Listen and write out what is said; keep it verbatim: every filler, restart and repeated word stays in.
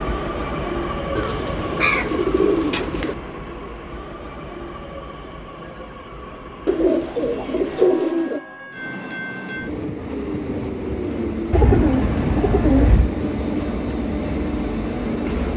(no speech)